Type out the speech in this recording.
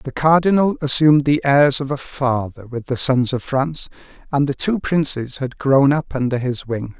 The cardinal assumed the airs of a father with the sons of France, and the two princes had grown up under his wing.